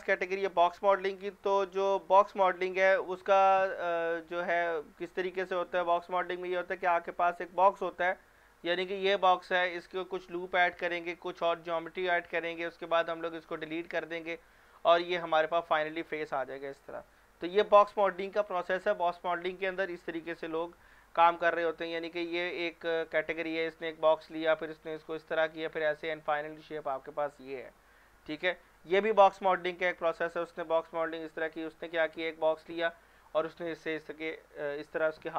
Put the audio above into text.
Category है box modelling की। तो जो बॉक्स मॉडलिंग है उसका जो है किस तरीके से होता है, बॉक्स मॉडलिंग में ये होता है कि आपके पास एक बॉक्स होता है, यानी कि ये बॉक्स है, इसके कुछ लूप ऐड करेंगे, कुछ और ज्योमेट्री ऐड करेंगे, उसके बाद हम लोग इसको डिलीट कर देंगे और ये हमारे पास फाइनली फेस आ जाएगा इस तरह। तो ये बॉक्स मॉडलिंग का प्रोसेस है। बॉक्स मॉडलिंग के अंदर इस तरीके से लोग काम कर रहे होते हैं, यानी कि ये एक कैटेगरी है, इसने एक बॉक्स लिया, फिर इसने इसको इस तरह किया, फिर ऐसे एंड फाइनली शेप आपके पास ये है, ठीक है। ये भी बॉक्स मॉडलिंग का एक प्रोसेस है। उसने बॉक्स मॉडलिंग इस तरह की, उसने क्या किया, एक बॉक्स लिया और उसने इससे इस तरह उसके